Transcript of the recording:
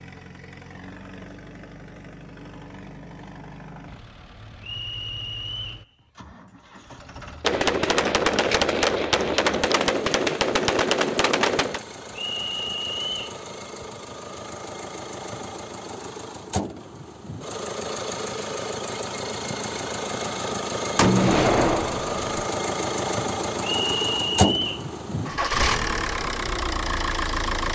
(no speech)